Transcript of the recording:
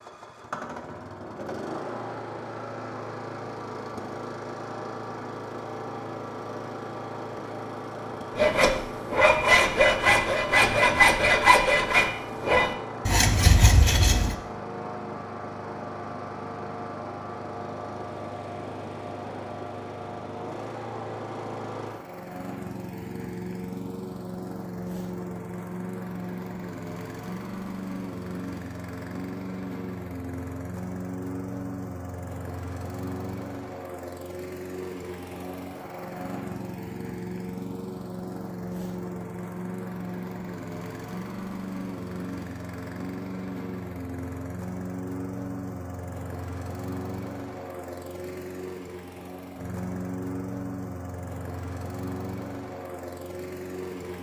(no speech)